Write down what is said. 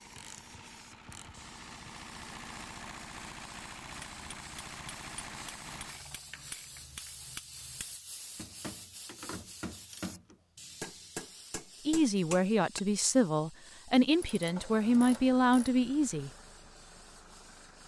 Easy where he ought to be civil, and impudent where he might be allowed to be easy.